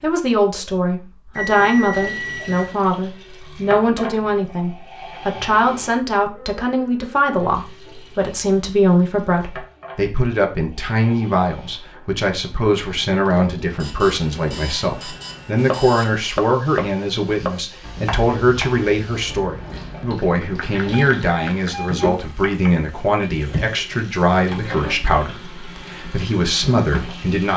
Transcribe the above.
It was the old story: a dying mother, no father, no one to do anything, a child sent out to cunningly defy the law, but it seemed to be only for bread. They put it up in tiny vials, which I suppose were sent around to different persons like myself. Then the coroner swore her in as a witness and told her to relate her story of a boy who came near dying as the result of breathing in a quantity of extra dry licorice powder. But he was smothered and did not